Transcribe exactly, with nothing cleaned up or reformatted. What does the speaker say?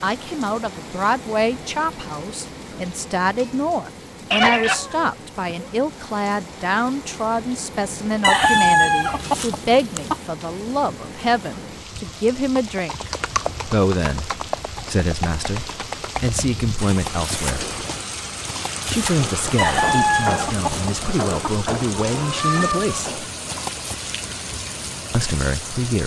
I came out of a Broadway chop house and started north, when I was stopped by an ill-clad, downtrodden specimen of humanity who begged me, for the love of heaven, to give him a drink. "Go then," said his master, "and seek employment elsewhere." She turns the scale at eighteen stone and is pretty well broke every weighing machine in the place. Customary for years.